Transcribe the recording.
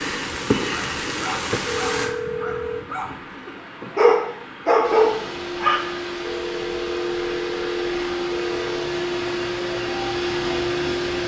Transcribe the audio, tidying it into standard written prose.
(no speech)